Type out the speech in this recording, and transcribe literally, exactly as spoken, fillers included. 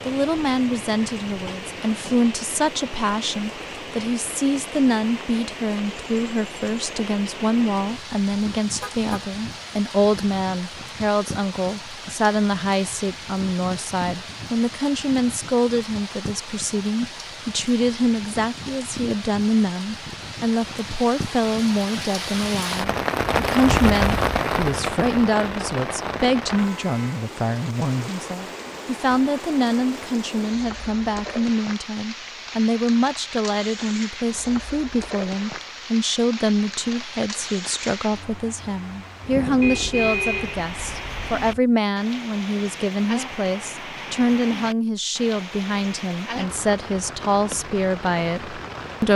The little man resented her words and flew into such a passion that he seized the nun, beat her, and threw her first against one wall and then against the other. An old man, Harold's uncle, sat in the high seat on the north side. When the countryman scolded him for this proceeding, he treated him exactly as he had done the nun, and left the poor fellow more dead than alive. The countryman, who was frightened out of his wits, begged him to join the fire and warm himself. He found that the nun and the countryman had come back in the meantime, and they were much delighted when he placed some food before them, and showed them the two heads he had struck off with his hammer. Here hung the shields of the guests, for every man, when he was given his place, turned and hung his shield behind him, and set his tall spear by it.